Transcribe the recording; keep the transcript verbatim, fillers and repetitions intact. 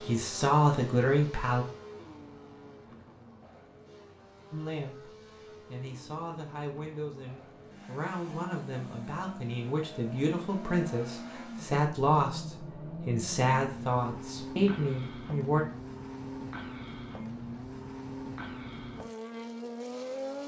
He saw the glittering palace lamp, and he saw the high windows, and around one of them a balcony in which the beautiful princess sat lost in sad thoughts. Evening, he worked